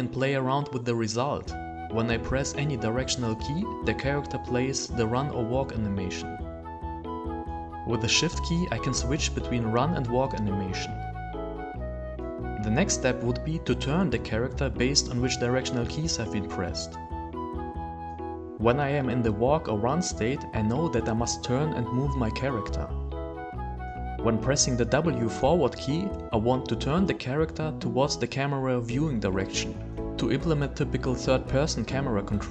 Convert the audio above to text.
and play around with the result. When I press any directional key, the character plays the run or walk animation. With the Shift key I can switch between run and walk animation. The next step would be to turn the character based on which directional keys have been pressed. When I am in the walk or run state, I know that I must turn and move my character. When pressing the W forward key, I want to turn the character towards the camera viewing direction, to implement typical third-person camera control.